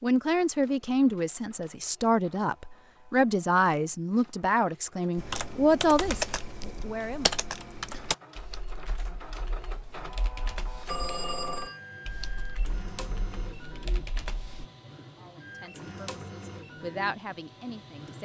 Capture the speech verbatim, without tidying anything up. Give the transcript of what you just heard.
When Clarence Hervey came to his senses, he started up, rubbed his eyes, and looked about, exclaiming, "What's all this? Where am I?" All intents and purposes, without having anything to say.